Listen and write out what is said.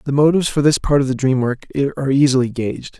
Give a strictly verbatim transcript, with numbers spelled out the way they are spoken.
The motives for this part of the dream work are easily gauged.